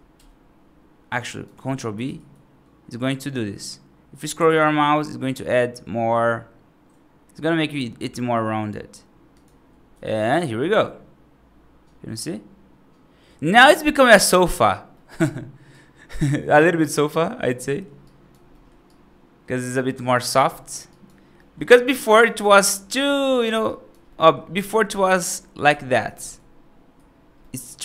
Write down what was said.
Actually, Ctrl B is going to do this. If you scroll your mouse, it's going to add more. It's going to make it more rounded. And here we go. You can see? Now it's becoming a sofa. A little bit sofa, I'd say. Because it's a bit more soft. Because before it was too, before it was like that. It's